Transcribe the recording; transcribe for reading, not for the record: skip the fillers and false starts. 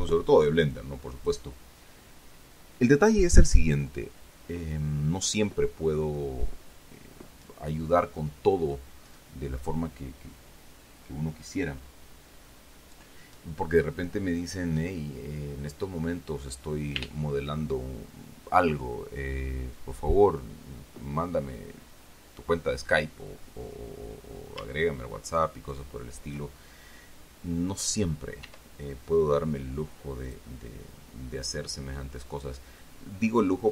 sobre todo de Blender, ¿no? Por supuesto. El detalle es el siguiente. No siempre puedo ayudar con todo de la forma que uno quisiera. Porque de repente me dicen, hey, en estos momentos estoy modelando algo, por favor, mándame tu cuenta de Skype o agrégame al WhatsApp y cosas por el estilo. No siempre puedo darme el lujo de hacer semejantes cosas. Digo lujo